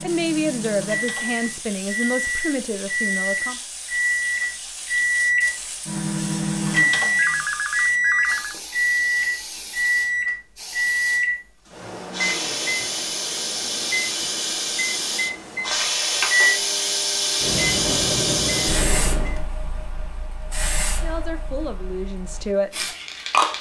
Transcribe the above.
It may be observed that this hand spinning is the most primitive of female accomplishments. Nails are full of allusions to it.